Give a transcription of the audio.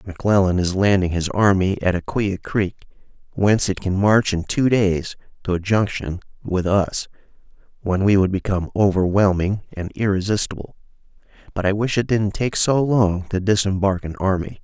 McClellan is landing his army at Aquia Creek, whence it can march in 2 days to a junction with us, when we would become overwhelming and irresistible. But I wish it didn't take so long to disembark an army.